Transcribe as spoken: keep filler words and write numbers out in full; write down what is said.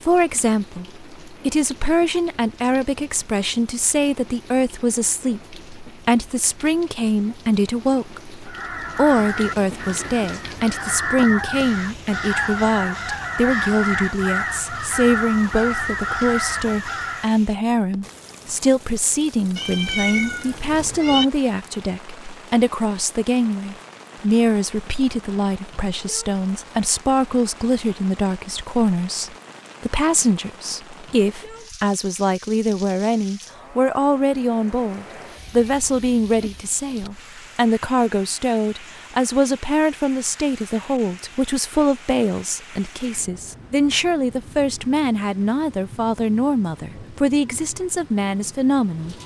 For example, it is a Persian and Arabic expression to say that the earth was asleep, and the spring came and it awoke, or the earth was dead, and the spring came and it revived. They were gilded oubliettes, savouring both of the cloister and the harem. Still preceding Gwynplaine, we passed along the afterdeck and across the gangway. Mirrors repeated the light of precious stones, and sparkles glittered in the darkest corners. The passengers, if, as was likely, there were any, were already on board, the vessel being ready to sail, and the cargo stowed, as was apparent from the state of the hold, which was full of bales and cases. Then surely the first man had neither father nor mother, for the existence of man is phenomenal,